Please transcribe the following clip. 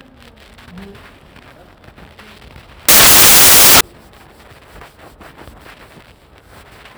(no speech)